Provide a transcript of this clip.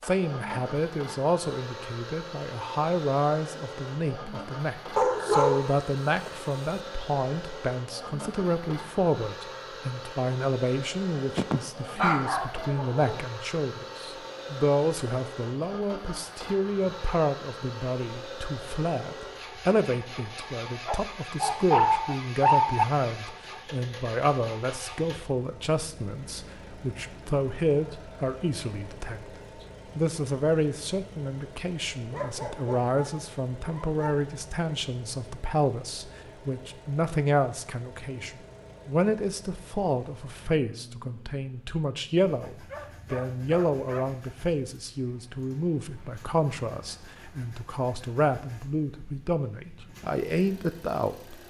Same habit is also indicated by a high rise of the nape of the neck, so that the neck from that point bends considerably forward, and by an elevation which is diffused between the neck and shoulders. Those who have the lower posterior part of the body too flat elevate it by the top of the skirt being gathered behind, and by other less skillful adjustments, which though hid, are easily detected. This is a very certain indication, as it arises from temporary distensions of the pelvis, which nothing else can occasion. When it is the fault of a face to contain too much yellow, then yellow around the face is used to remove it by contrast and to cause the red and blue to predominate. I ain't a doubt